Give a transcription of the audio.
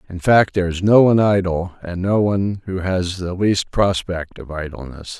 In fact, there is no one idle, and no one who has the least prospect of idleness.